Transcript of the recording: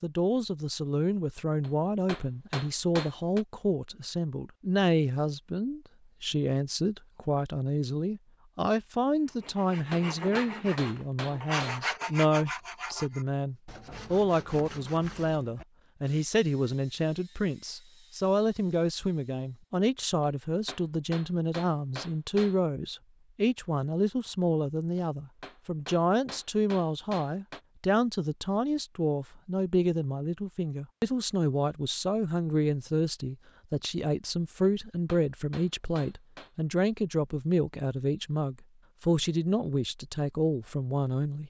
The doors of the saloon were thrown wide open, and he saw the whole court assembled. "Nay, husband," she answered, quite uneasily, "I find the time hangs very heavy on my hands." "No," said the man, "all I caught was one flounder, and he said he was an enchanted prince, so I let him go swim again." On each side of her stood the gentlemen at arms in 2 rows, each one a little smaller than the other, from giants 2 miles high down to the tiniest dwarf no bigger than my little finger. Little Snow White was so hungry and thirsty that she ate some fruit and bread from each plate, and drank a drop of milk out of each mug, for she did not wish to take all from one only.